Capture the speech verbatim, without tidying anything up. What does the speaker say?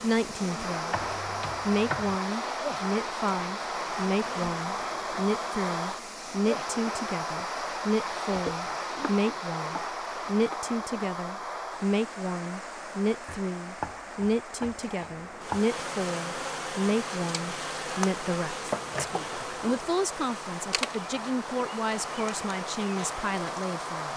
nineteenth row. Make one, knit five, make one, knit three, knit two together, knit four, make one, knit two together, make one, knit three, knit two together, knit four, make one, knit the rest. And with Phyllis Confidence, I took the Jigging Thwartwise course my Chinese pilot laid for me.